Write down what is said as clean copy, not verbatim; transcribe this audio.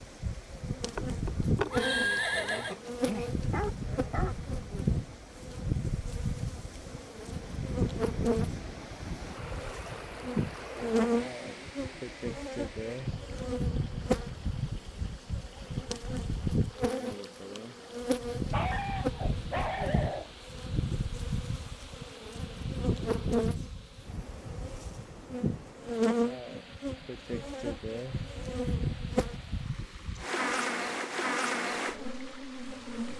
(no speech)